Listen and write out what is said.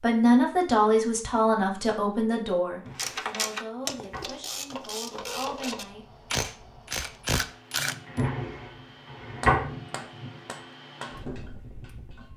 but none of the dollies was tall enough to open the door, and although they pushed and pulled with all their might,